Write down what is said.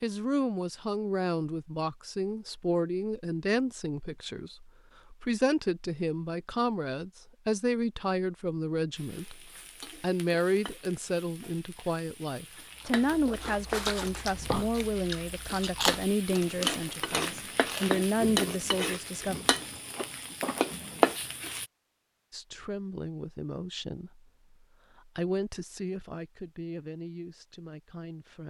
His room was hung round with boxing, sporting, and dancing pictures, presented to him by comrades as they retired from the regiment and married and settled into quiet life. To none would Hasdrubal entrust more willingly the conduct of any dangerous enterprise. Under none did the soldiers discover. Trembling with emotion, I went to see if I could be of any use to my kind friend.